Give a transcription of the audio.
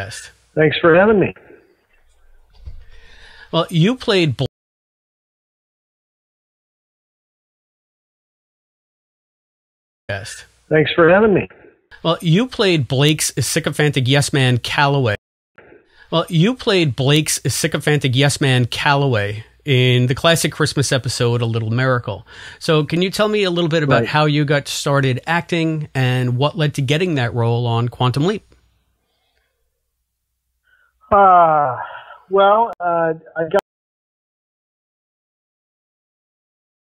Thanks for having me. Well, you played Thanks for having me. Well, you played Blake's sycophantic yes man Calloway. In the classic Christmas episode, A Little Miracle. So can you tell me a little bit about how you got started acting and what led to getting that role on Quantum Leap? I got